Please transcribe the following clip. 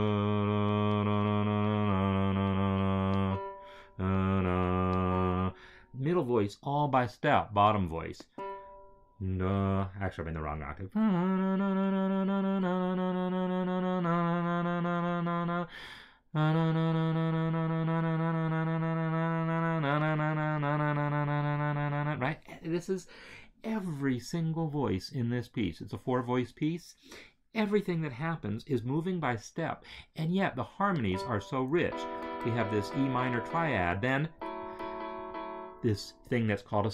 Middle voice all by step, bottom voice. Actually, I'm in the wrong octave. Right? This is every single voice in this piece. It's a 4-voice piece. Everything that happens is moving by step, and yet the harmonies are so rich. We have this E minor triad, then this thing that's called a